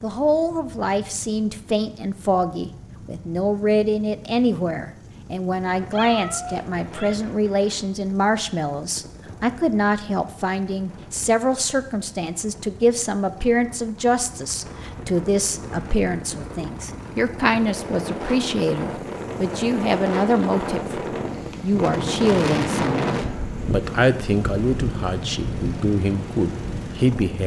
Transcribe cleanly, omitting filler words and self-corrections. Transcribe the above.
The whole of life seemed faint and foggy, with no red in it anywhere, and when I glanced at my present relations in Marshmallows, I could not help finding several circumstances to give some appearance of justice to this appearance of things. Your kindness was appreciated, but you have another motive. You are shielding someone. But I think a little hardship will do him good. He behaved